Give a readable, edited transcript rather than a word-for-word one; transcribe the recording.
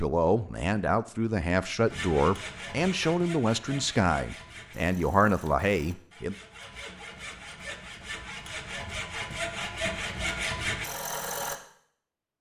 below and out through the half-shut door and shown in the western sky. And Yoharneth Lahey,